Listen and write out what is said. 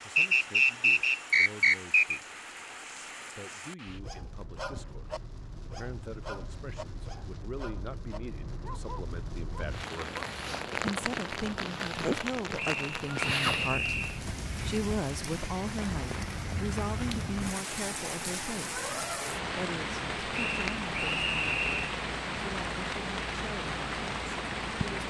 To some extent you do, in ordinary speech. But do you in public discourse? Parenthetical expressions would really not be needed to supplement the emphatic word. Instead of thinking how to kill the ugly things in her heart, she was, with all her might, resolving to be more careful of her face, whether it's picturing her face, so that we should not show her face. It was